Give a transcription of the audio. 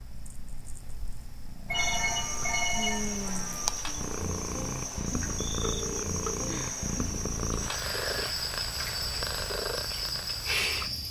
(no speech)